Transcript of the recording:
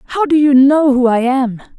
How do you know who I am?